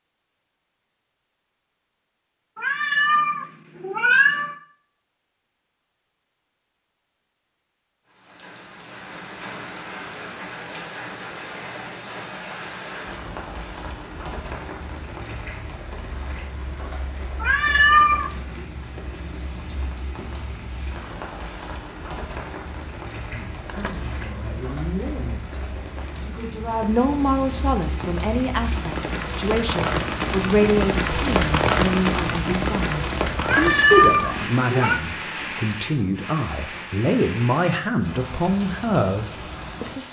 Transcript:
You could derive no moral solace from any aspect of the situation but radiate pain only on every side. Consider that, madame, continued I, laying my hand upon hers. If